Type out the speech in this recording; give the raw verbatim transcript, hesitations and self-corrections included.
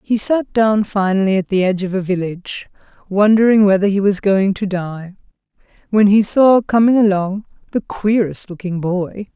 He sat down finally at the edge of a village, wondering whether he was going to die, when he saw coming along the queerest-looking boy.